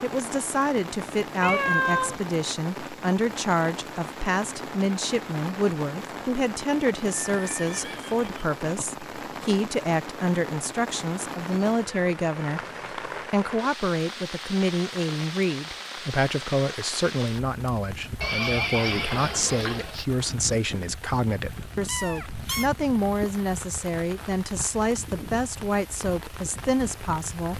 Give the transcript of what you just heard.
It was decided to fit out an expedition under charge of past midshipman Woodworth, who had tendered his services for the purpose, he to act under instructions of the military governor and cooperate with the committee aiding Reed. A patch of color is certainly not knowledge, and therefore we cannot say that pure sensation is cognitive. For soap, nothing more is necessary than to slice the best white soap as thin as possible